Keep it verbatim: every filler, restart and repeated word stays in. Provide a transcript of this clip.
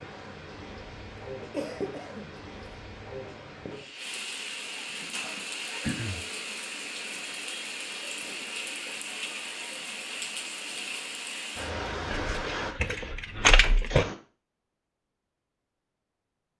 (no speech)